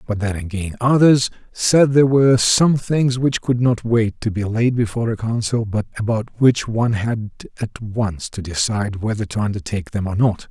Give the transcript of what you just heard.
But then again, others said there were some things which could not wait to be laid before a council, but about which one had at once to decide whether to undertake them or not.